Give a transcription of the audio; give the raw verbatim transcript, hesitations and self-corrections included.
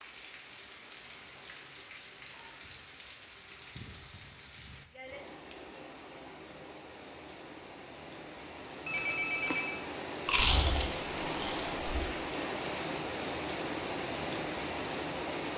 (no speech)